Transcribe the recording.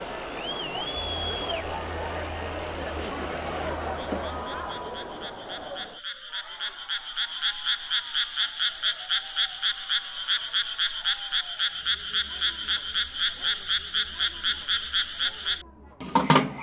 (no speech)